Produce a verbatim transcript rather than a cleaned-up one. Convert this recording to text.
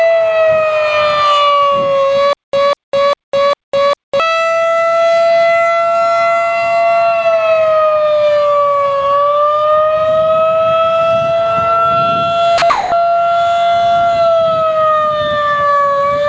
(no speech)